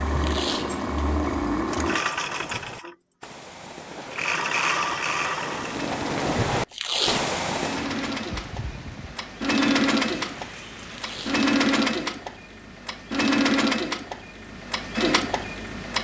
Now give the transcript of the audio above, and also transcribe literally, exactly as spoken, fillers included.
(no speech)